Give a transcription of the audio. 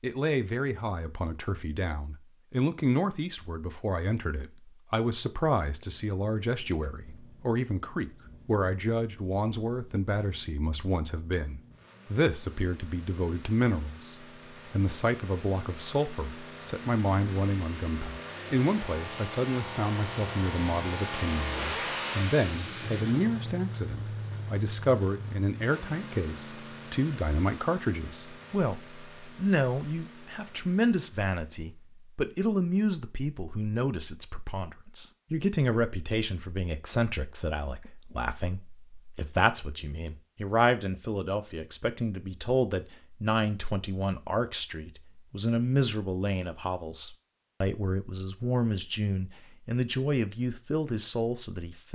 It lay very high upon a turfy down. In looking northeastward before I entered it, I was surprised to see a large estuary, or even creek, where I judged Wandsworth and Battersea must once have been. This appeared to be devoted to minerals, and the sight of a block of sulphur set my mind running on gunpowder. In one place I suddenly found myself near the model of a tin mine, and then, by the merest accident, I discovered in an airtight case 2 dynamite cartridges. Well, no, you have tremendous vanity, but it'll amuse the people who notice its preponderance. You're getting a reputation for being eccentric, said Alec, laughing. If that's what you mean. He arrived in Philadelphia expecting to be told that 921 Ark Street was in a miserable lane of hovels, where it was as warm as June, and the joy of youth filled his soul so that he